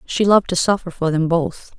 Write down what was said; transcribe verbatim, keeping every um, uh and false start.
She loved to suffer for them both.